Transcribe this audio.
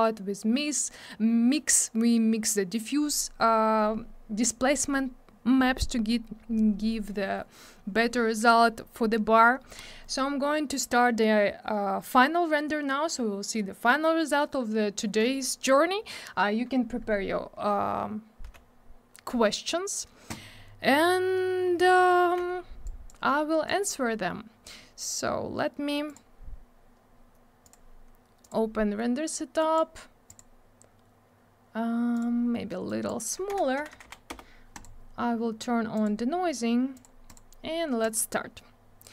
with mix. We mix the diffuse displacement maps to give the better result for the bar. So I'm going to start the final render now, so we'll see the final result of today's journey. You can prepare your questions and I will answer them. So let me open render setup, maybe a little smaller. I will turn on denoising and let's start.